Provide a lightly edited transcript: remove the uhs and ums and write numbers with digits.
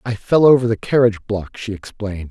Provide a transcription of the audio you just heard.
I fell over the carriage block, she explained.